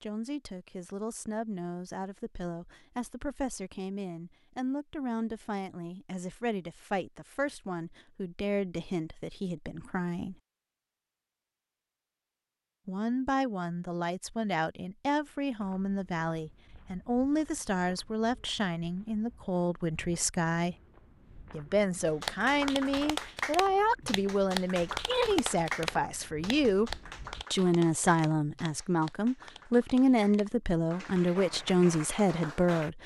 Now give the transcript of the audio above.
Jonesy took his little snub nose out of the pillow as the professor came in and looked around defiantly as if ready to fight the first one who dared to hint that he had been crying. One by one the lights went out in every home in the valley, and only the stars were left shining in the cold, wintry sky. "You've been so kind to me that I ought to be willing to make any sacrifice for you." "Did you in an asylum?" asked Malcolm, lifting an end of the pillow under which Jonesy's head had burrowed,